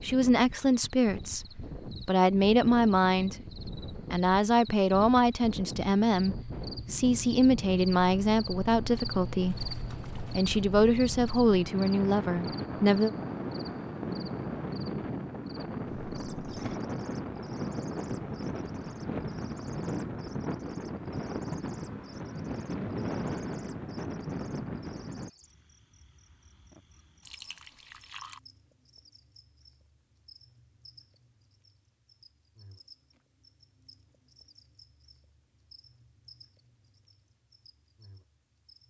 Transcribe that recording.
She was in excellent spirits, but I had made up my mind, and as I paid all my attentions to M.M., C.C. imitated my example without difficulty, and she devoted herself wholly to her new lover.